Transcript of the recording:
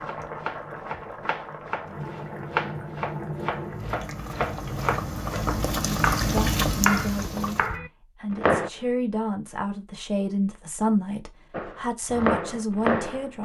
And its cheery dance out of the shade into the sunlight had so much as one teardrop